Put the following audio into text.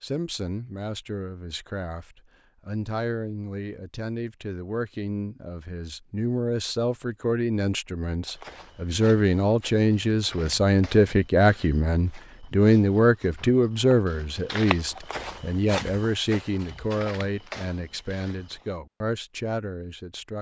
Simpson, master of his craft, untiringly attentive to the working of his numerous self-recording instruments, observing all changes with scientific acumen, doing the work of 2 observers at least, and yet ever seeking to correlate and expand its scope. Harsh chatter as it struck